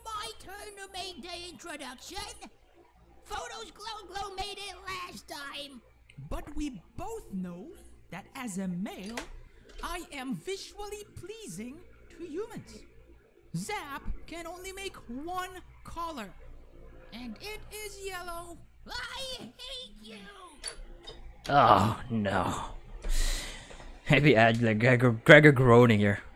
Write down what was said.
My turn to make the introduction. Photos Glow made it last time. But we both know that as a male, I am visually pleasing to humans. Zap can only make one color, and it is yellow. I hate you! Oh no. Maybe add like Gregor groaning here.